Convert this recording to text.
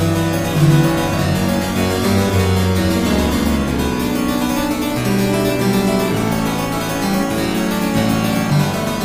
(no speech)